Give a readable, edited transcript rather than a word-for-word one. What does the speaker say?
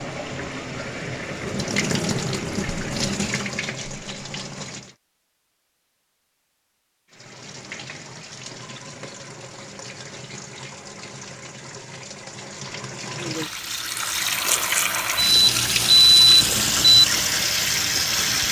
(no speech)